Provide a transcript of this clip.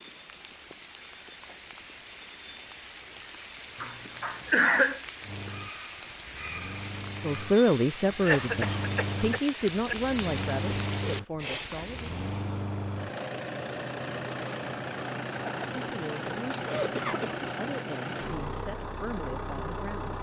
Well, thoroughly separated them. Pinkies did not run like rabbits, but formed a solid... Other ends being set firmly upon the ground.